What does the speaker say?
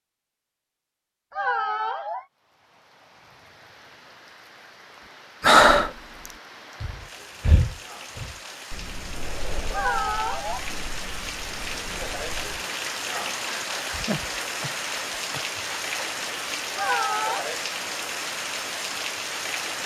(no speech)